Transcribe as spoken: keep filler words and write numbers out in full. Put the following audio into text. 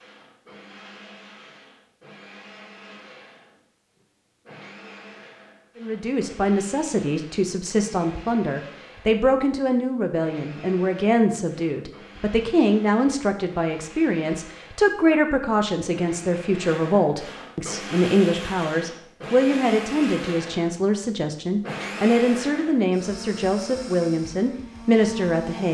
Reduced by necessity to subsist on plunder, they broke into a new rebellion and were again subdued. But the king, now instructed by experience, took greater precautions against their future revolt. In the English powers, William had attended to his chancellor's suggestion and had inserted the names of Sir Joseph Williamson, minister at the Hague,